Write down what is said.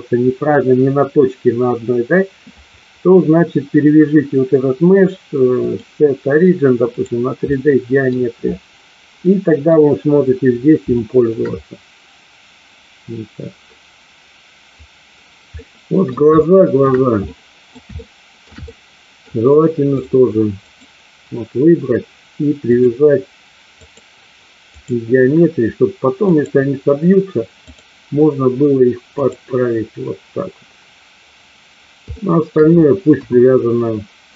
неправильно, не на точке, на одной, да, то значит перевяжите вот этот mesh set origin, допустим, на 3D геометрия. И тогда вы сможете здесь им пользоваться. Вот так. Вот глаза. Желательно тоже вот выбрать и привязать к геометрии, чтобы потом, если они собьются, можно было их подправить вот так. А остальное пусть привязано